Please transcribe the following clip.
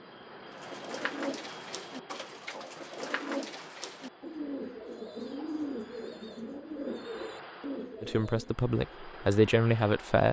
To impress the public, as they generally have it fair